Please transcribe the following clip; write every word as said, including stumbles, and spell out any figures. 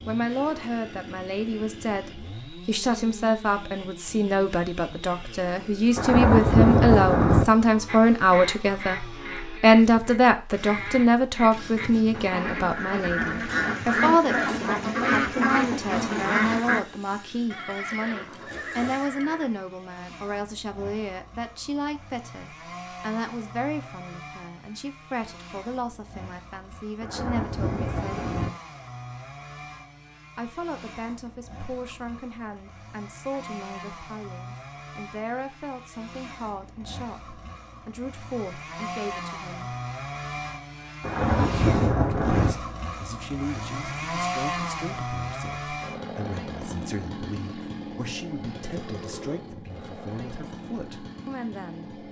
When my lord heard that my lady was dead, he shut himself up and would see nobody but the doctor, who used to be with him alone, sometimes for an hour together. And after that the doctor never talked with me again about my lady. Her father, this night, had commanded her to marry my lord the Marquis for his money, and there was another nobleman, or else a chevalier, that she liked better, and that was very fond of her, and she fretted for the loss of him, I fancy, but she never told me so. I followed the bent of his poor shrunken hand, and sought among the pilings, and there I felt something hard and sharp, and drew it forth and gave it to him. She looked almost as if she knew that she must keep a strong constraint upon herself, and I sincerely believe, or she would be tempted to strike the beautiful form with her foot. And then